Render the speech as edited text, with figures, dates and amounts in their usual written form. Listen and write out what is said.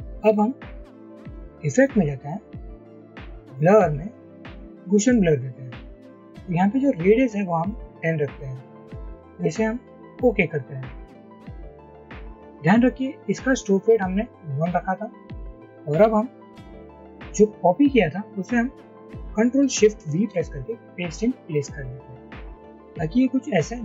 अब हम इफेक्ट में जाते हैं, ब्लर में गुशन ब्लर देते हैं। तो यहाँ पे जो रेडियस है वो हम 10 रखते हैं, जैसे हम ओके करते हैं। ध्यान रखिए इसका स्ट्रोक वेट हमने 1 रखा था, और अब हम जो कॉपी किया था उसे हम Ctrl Shift V प्रेस करके पेस्ट इन प्लेस कर देते हैं, ताकि ये कुछ ऐसा